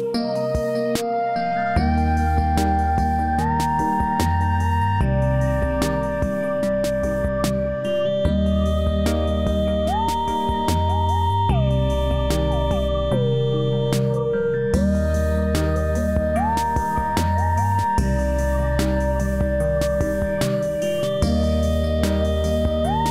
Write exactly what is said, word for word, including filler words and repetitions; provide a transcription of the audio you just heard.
(no speech)